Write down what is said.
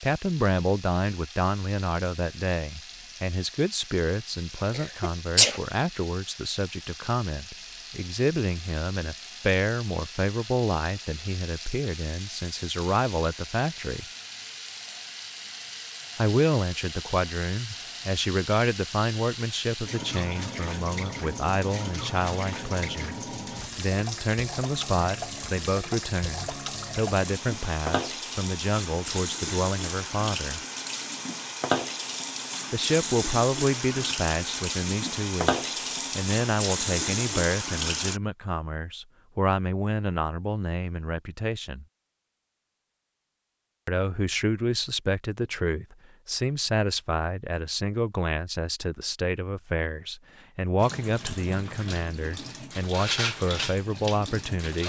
Captain Bramble dined with Don Leonardo that day, and his good spirits and pleasant converse were afterwards the subject of comment, exhibiting him in a far more favorable light than he had appeared in since his arrival at the factory. "I will," answered the quadroon, as she regarded the fine workmanship of the chain for a moment with idle and childlike pleasure. Then, turning from the spot, they both returned, though by different paths, from the jungle towards the dwelling of her father. "The ship will probably be dispatched within these 2 weeks, and then I will take any berth in legitimate commerce, where I may win an honorable name and reputation." Leonardo, who shrewdly suspected the truth, seemed satisfied at a single glance as to the state of affairs, and walking up to the young commander, and watching for a favorable opportunity,